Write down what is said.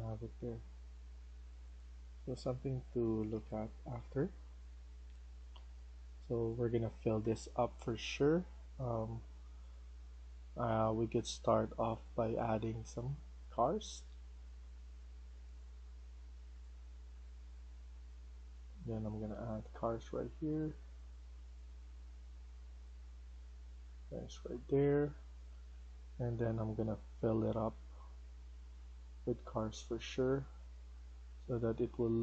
have it there. So something to look at after. So we're gonna fill this up for sure. We could start off by adding some cars. Then I'm gonna add cars right here. Nice, right there. And then I'm gonna fill it up with cars for sure, so that it will